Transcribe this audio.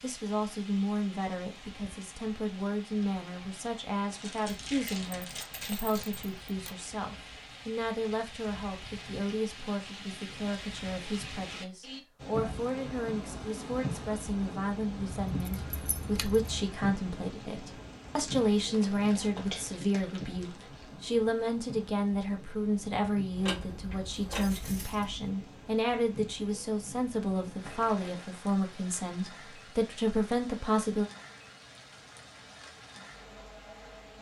This was also the more inveterate because his tempered words and manner were such as, without accusing her, compelled her to accuse herself. And neither left her a help that the odious portrait was the caricature of his prejudice, or afforded her an excuse for expressing the violent resentment with which she contemplated it. Expostulations were answered with severe rebuke. She lamented again that her prudence had ever yielded to what she termed compassion, and added that she was so sensible of the folly of her former consent, that to prevent the possibility